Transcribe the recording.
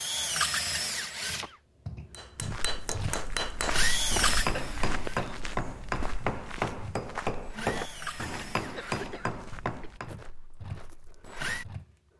(no speech)